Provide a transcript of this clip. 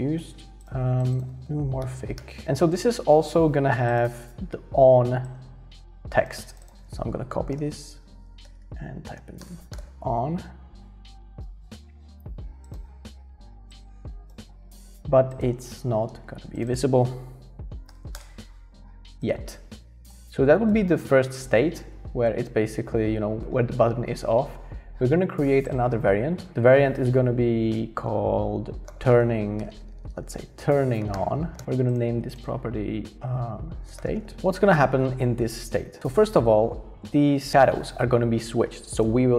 used neumorphic. And so this is also gonna have the on text. So I'm gonna copy this and type in on. But it's not gonna be visible yet. So that would be the first state where it's basically, where the button is off. We're gonna create another variant. The variant is gonna be called turning, let's say turning on. We're gonna name this property state. What's gonna happen in this state? So first of all, these shadows are gonna be switched. So we will